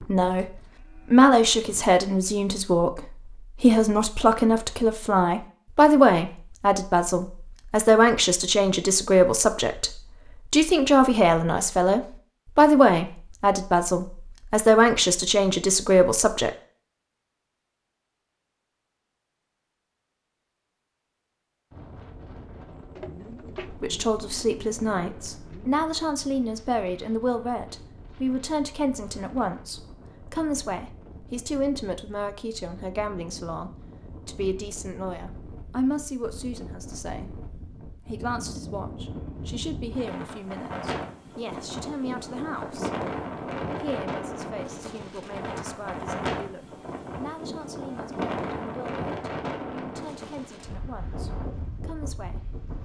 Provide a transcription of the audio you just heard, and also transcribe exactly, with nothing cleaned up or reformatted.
No. Mallow shook his head and resumed his walk. He has not pluck enough to kill a fly. By the way, added Basil, as though anxious to change a disagreeable subject, do you think Jarvey Hale a nice fellow? By the way, added Basil, as though anxious to change a disagreeable subject. Which told of sleepless nights. Now that Aunt Selina is buried and the will read, we return to Kensington at once. Come this way. He's too intimate with Mariquita and her gambling salon to be a decent lawyer. I must see what Susan has to say. He glanced at his watch. She should be here in a few minutes. Yes, she turned me out of the house. Here, Basil's face assumed what may be described as a new look. Now that Aunt Selina is buried and the will read, we return to Kensington at once. Come this way.